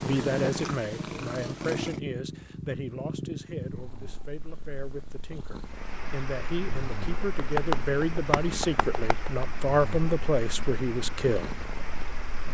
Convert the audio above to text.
Be that as it may, my impression is that he lost his head over this fatal affair with the tinker, and that he and the keeper together buried the body secretly, not far from the place where he was killed.